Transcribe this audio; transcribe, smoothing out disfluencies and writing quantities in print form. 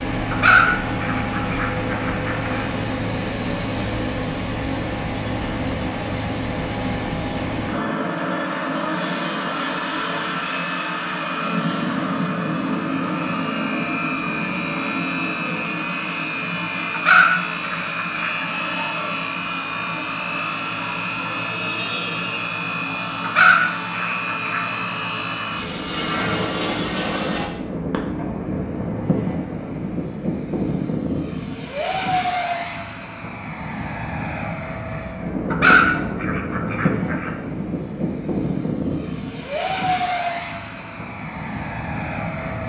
(no speech)